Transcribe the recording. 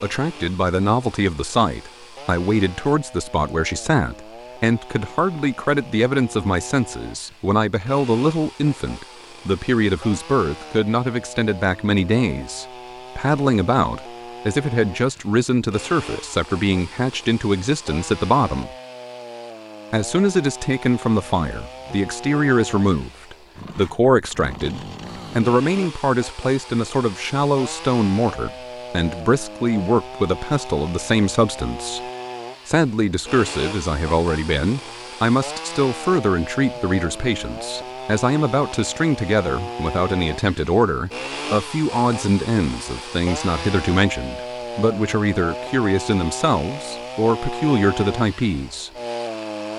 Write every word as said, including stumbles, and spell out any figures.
Attracted by the novelty of the sight, I waded towards the spot where she sat, and could hardly credit the evidence of my senses when I beheld a little infant, the period of whose birth could not have extended back many days, paddling about as if it had just risen to the surface after being hatched into existence at the bottom. As soon as it is taken from the fire, the exterior is removed, the core extracted, and the remaining part is placed in a sort of shallow stone mortar and briskly worked with a pestle of the same substance. Sadly discursive as I have already been, I must still further entreat the reader's patience, as I am about to string together, without any attempt at order, a few odds and ends of things not hitherto mentioned, but which are either curious in themselves or peculiar to the Typees.